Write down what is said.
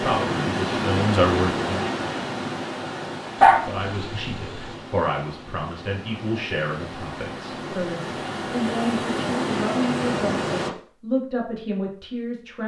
Films are worth it. But I was cheated, for I was promised an equal share of the profits. Looked up at him with tears